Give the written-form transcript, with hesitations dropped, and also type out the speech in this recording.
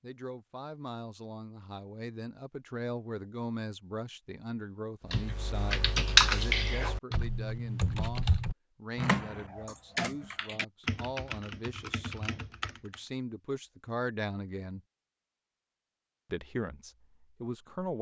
They drove 5 miles along the highway, then up a trail where the Gomez brushed the undergrowth on each side as it desperately dug into moss, rain-gutted ruts, loose rocks, all on a vicious slant which seemed to push the car down again. Adherence. It was Colonel